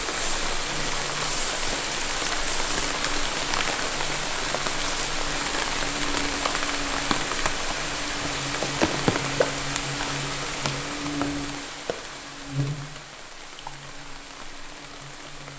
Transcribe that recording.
(no speech)